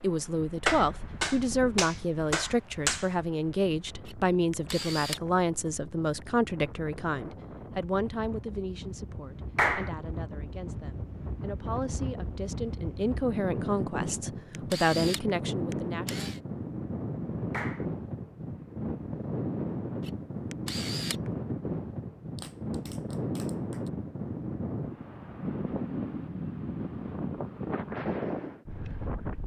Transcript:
It was Louis XII who deserved Machiavelli's strictures for having engaged, by means of diplomatic alliances of the most contradictory kind, at one time with the Venetian support and at another against them, in a policy of distant and incoherent conquests without any connection with the national.